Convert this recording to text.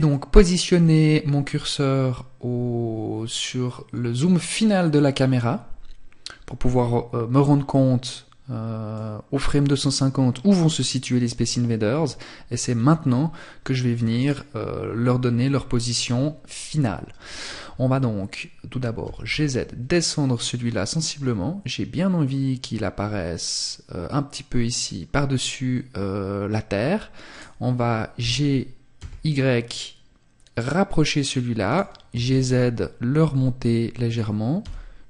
Donc positionner mon curseur sur le zoom final de la caméra pour pouvoir me rendre compte au frame 250 où vont se situer les Space Invaders, et c'est maintenant que je vais venir leur donner leur position finale. On va donc tout d'abord GZ descendre celui-là sensiblement. J'ai bien envie qu'il apparaisse un petit peu ici par-dessus la Terre. On va GY rapprocher celui-là, GZ le remonter légèrement,